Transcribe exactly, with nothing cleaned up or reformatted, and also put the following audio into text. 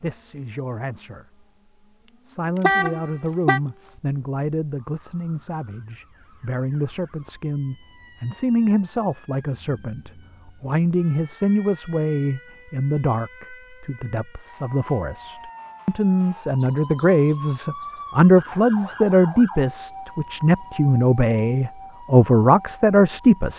This is your answer." Silently out of the room then glided the glistening savage, bearing the serpent skin, and seeming himself like a serpent, winding his sinuous way in the dark to the depths of the forest. Mountains and under the graves, under floods that are deepest, which Neptune obey, over rocks that are steepest,